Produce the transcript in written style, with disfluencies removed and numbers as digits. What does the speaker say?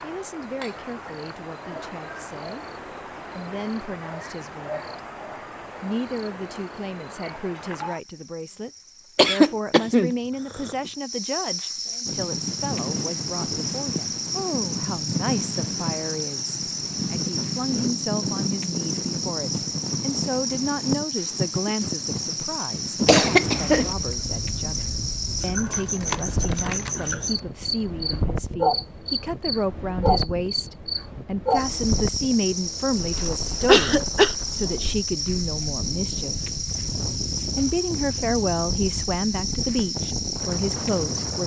He listened very carefully to what each had to say, and then pronounced his verdict. Neither of the two claimants had proved his right to the bracelet, therefore it must remain in the possession of the judge till its fellow was brought before him. Oh, how nice the fire is! And he flung himself on his knees before it, and so did not notice the glances of surprise cast by the robbers at each other. Then, taking a rusty knife from a heap of seaweed at his feet, he cut the rope round his waist and fastened the sea maiden firmly to a stone so that she could do no more mischief. And bidding her farewell, he swam back to the beach, where his clothes were